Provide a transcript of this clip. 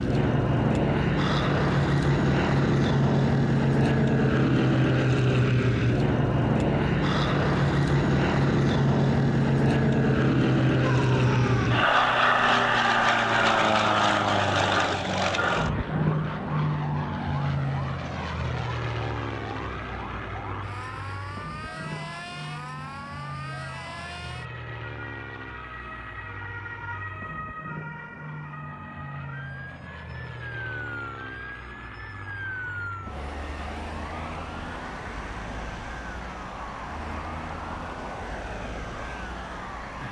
(no speech)